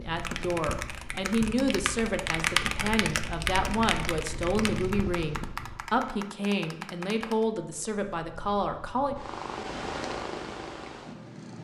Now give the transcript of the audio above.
at the door, and he knew the servant as the companion of that one who had stolen the ruby ring. Up he came, and laid hold of the servant by the collar, calling